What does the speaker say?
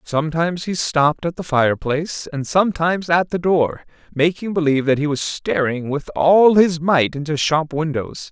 Sometimes he stopped at the fireplace, and sometimes at the door, making believe that he was staring with all his might into shop windows.